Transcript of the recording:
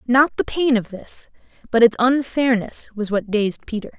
Not the pain of this, but its unfairness was what dazed Peter.